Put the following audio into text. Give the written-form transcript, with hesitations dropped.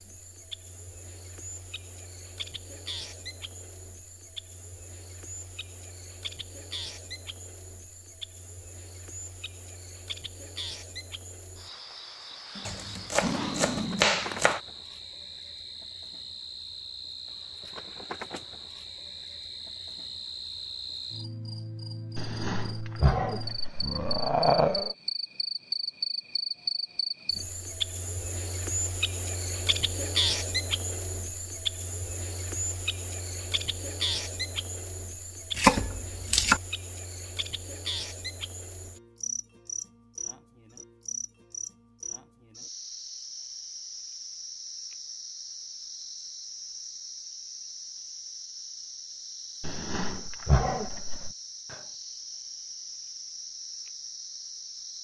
(no speech)